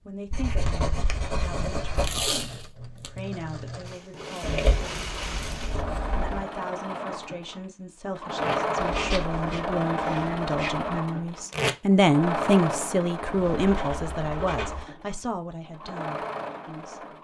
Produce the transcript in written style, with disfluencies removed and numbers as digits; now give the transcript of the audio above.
When they think of it, pray now that they will recall it, and that my thousand frustrations and selfishnesses may shrivel and be blown from their indulgent memories. And then, thing of silly, cruel impulses that I was, I saw what I had done.